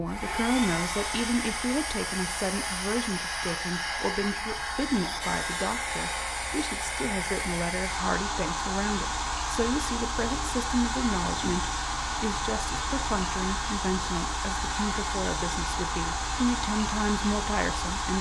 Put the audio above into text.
The Colonel knows that even if we had taken a sudden aversion to Dickon, or been forbidden it by the doctor, we should still have written a letter of hearty thanks around it. So you see, the present system of acknowledgment is just as perfunctory and conventional as the Kincafoyle business would be, only 10 times more tiresome and